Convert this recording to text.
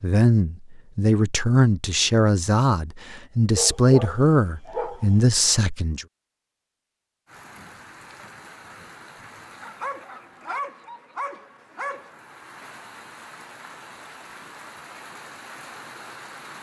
Then they returned to Scheherazade and displayed her in the second dream.